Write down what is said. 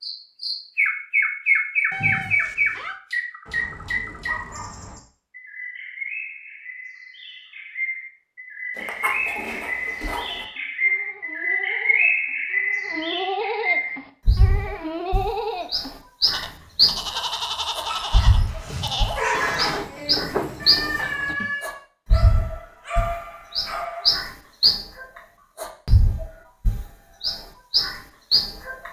(no speech)